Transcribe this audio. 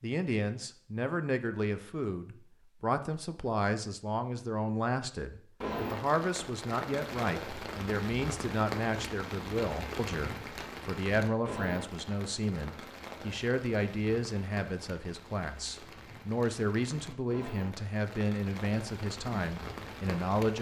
The Indians, never niggardly of food, brought them supplies as long as their own lasted, but the harvest was not yet ripe, and their means did not match their goodwill. For the Admiral of France was no seaman. He shared the ideas and habits of his class, nor is there reason to believe him to have been in advance of his time in a knowledge